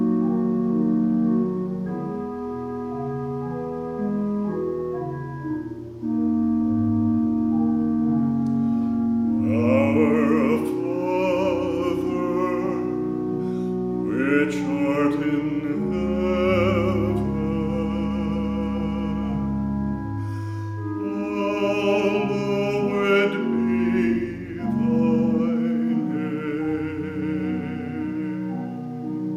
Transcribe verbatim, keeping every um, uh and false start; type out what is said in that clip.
(no speech)